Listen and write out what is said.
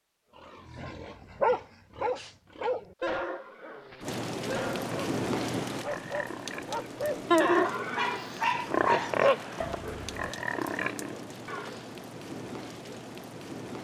(no speech)